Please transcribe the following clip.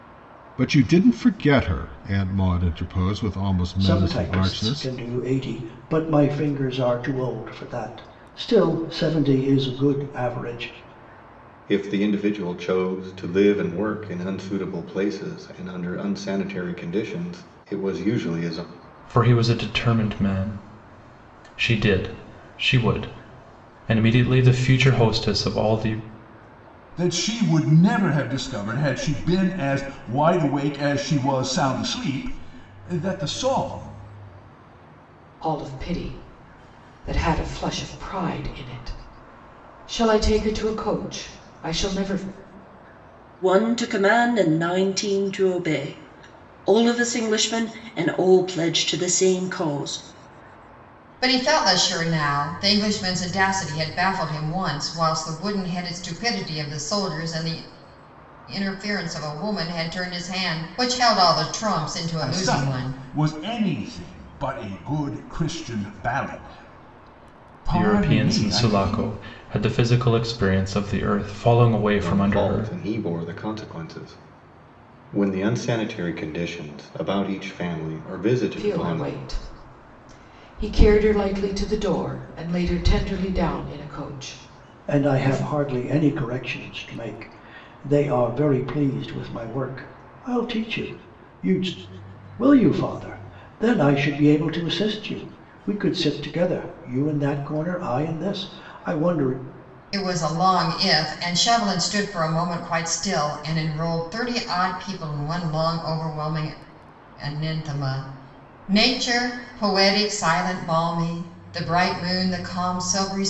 But you didn't forget her, Aunt Maud interposed with almost menacing archness. Some typists can do 80, but my fingers are too old for that. Still, 70 is a good average. If the individual chose to live and work in unsuitable places and under unsanitary conditions, it was usually his own. For he was a determined man. She did. She would. And immediately the future hostess of all the... that she would never have discovered, had she been as wide awake as she was sound asleep, that the song... all of pity, that had a flush of pride in it. Shall I take her to a coach? I shall never... 1 to command and 19 to obey. All of us Englishmen, and all pledged to the same cause. But he felt less sure now. The Englishman's audacity had baffled him once, whilst the wooden-headed stupidity of the soldiers and the interference of a woman had turned his hand, which held all the trumps, into a losing one. Was anything but a good Christian ballad. The Europeans in Sulaco had the physical experience of the earth falling away from under her. And he bore the consequences. When the unsanitary conditions about each family are visited upon them, he carried her lightly to the door and laid her tenderly down in a coach. And I have hardly any corrections to make. They are very pleased with my work. I'll teach you. Will you, Father? Then I should be able to assist you. We could sit together, you in that corner, I in this. I wonder... It was a long if, and Chauvelin stood for a moment quite still and enrolled 30-odd people in one long, overwhelming anathema. Nature, poetic, silent, balmy, the bright moon, the calm, silvery